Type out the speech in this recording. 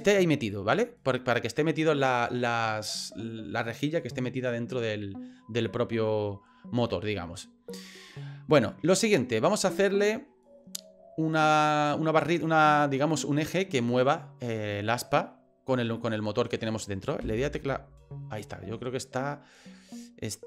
esté ahí metido, ¿vale? Para que esté metido la rejilla, que esté metida dentro del propio motor, digamos. Bueno, lo siguiente, vamos a hacerle digamos, un eje que mueva el aspa con el motor que tenemos dentro. Le di a tecla... Ahí está, yo creo que está